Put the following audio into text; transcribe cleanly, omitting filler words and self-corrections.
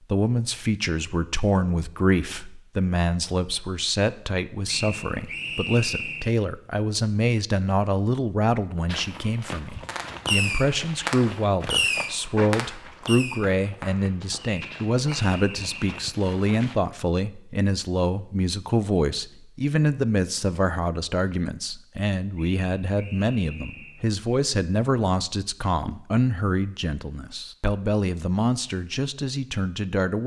The woman's features were torn with grief. The man's lips were set tight with suffering. But listen, Taylor, I was amazed and not a little rattled when she came for me. The impressions grew wilder, swirled, grew gray and indistinct. It was his habit to speak slowly and thoughtfully, in his low, musical voice, even in the midst of our hottest arguments, and we had had many of them. His voice had never lost its calm, unhurried gentleness. Tell belly of the monster just as he turned to dart away.